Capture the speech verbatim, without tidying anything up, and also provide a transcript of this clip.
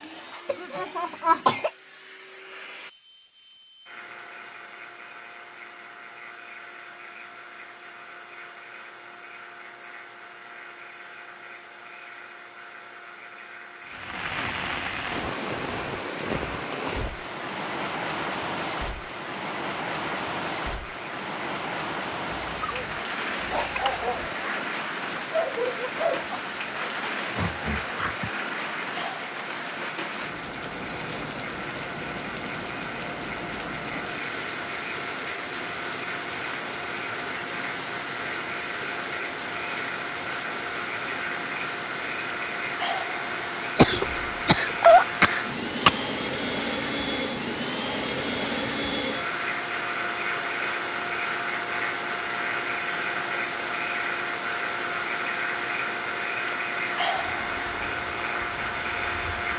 (no speech)